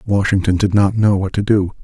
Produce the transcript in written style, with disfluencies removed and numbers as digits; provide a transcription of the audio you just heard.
Washington did not know what to do.